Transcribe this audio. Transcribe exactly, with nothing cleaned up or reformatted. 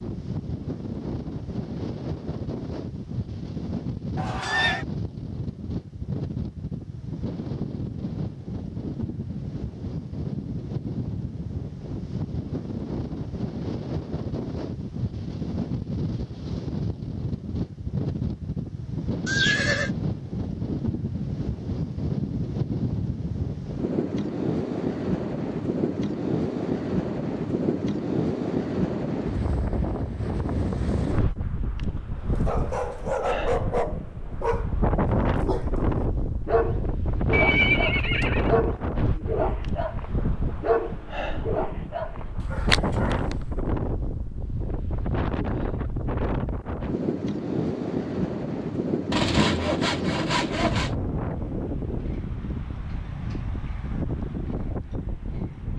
(no speech)